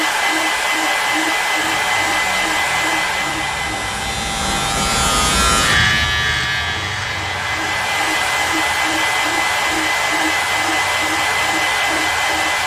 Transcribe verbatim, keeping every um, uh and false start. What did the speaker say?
(no speech)